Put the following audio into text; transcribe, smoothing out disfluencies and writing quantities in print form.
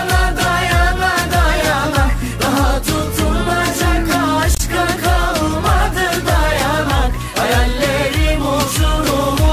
(no speech)